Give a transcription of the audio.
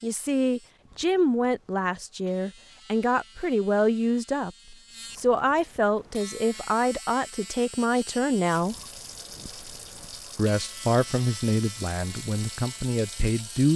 You see, Jim went last year and got pretty well used up, so I felt as if I'd ought to take my turn now. Rest far from his native land, when the company had paid due